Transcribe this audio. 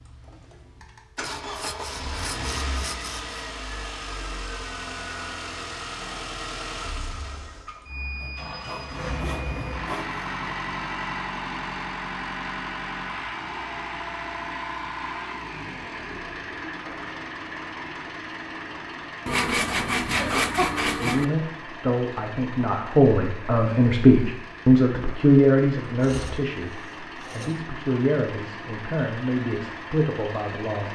Though I think not wholly, of inner speech, in terms of the peculiarities of nervous tissue, and these peculiarities, in turn, may be explicable by the laws